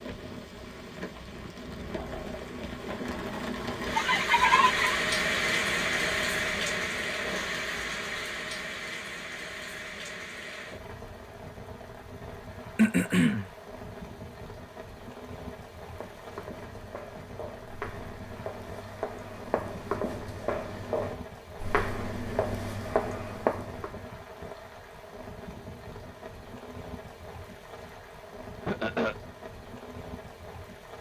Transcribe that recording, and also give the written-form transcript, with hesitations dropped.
(no speech)